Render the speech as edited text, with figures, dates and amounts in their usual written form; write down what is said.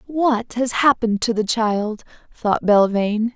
"What has happened to the child?" thought Belvane.